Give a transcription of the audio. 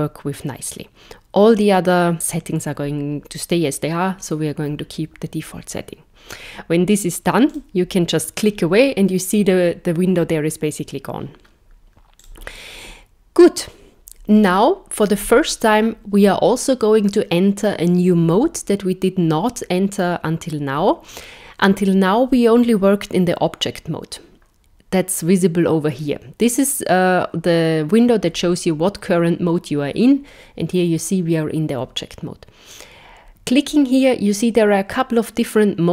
work with nicely. All the other settings are going to stay as they are, so we are going to keep the default setting. When this is done, you can just click away and you see the window there is basically gone. Good. Now, for the first time, we are also going to enter a new mode that we did not enter until now. Until now, we only worked in the object mode. That's visible over here. This is the window that shows you what current mode you are in. And here you see we are in the object mode. Clicking here, you see there are a couple of different modes